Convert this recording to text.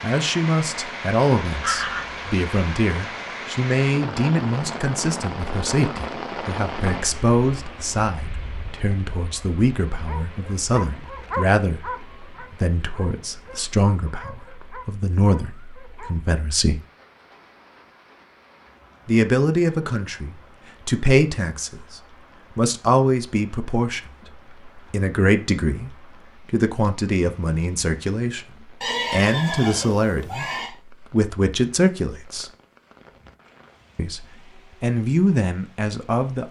As she must, at all events, be a frontier, she may deem it most consistent with her safety to have her exposed side turned towards the weaker power of the southern, rather than towards the stronger power of the northern confederacy. The ability of a country to pay taxes must always be proportioned, in a great degree, to the quantity of money in circulation, and to the celerity with which it circulates, and view them as of the